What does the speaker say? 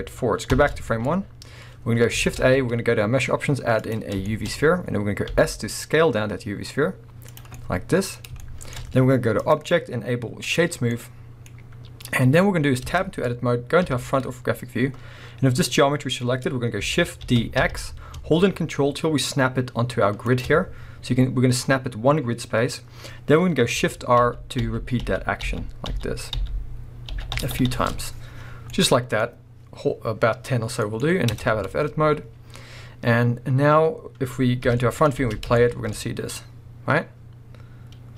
Forward. So go back to frame 1. We're going to go Shift A, we're going to go to our mesh options, add in a UV sphere, and then we're going to go S to scale down that UV sphere, like this. Then we're going to go to Object, enable Shade Smooth, and then what we're going to do is tab into Edit Mode, go into our front orthographic view, and if this geometry is selected, we're going to go Shift DX, hold in Control till we snap it onto our grid here. So we're going to snap it one grid space. Then we're going to go Shift R to repeat that action, like this, a few times, just like that. About 10 or so will do, and then tab out of Edit Mode. And now if we go into our front view and we play it, we're going to see this, right?